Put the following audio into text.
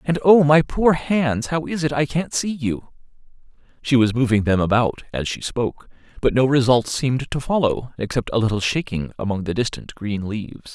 And oh, my poor hands, how is it I can't see you?" She was moving them about as she spoke, but no result seemed to follow, except a little shaking among the distant green leaves.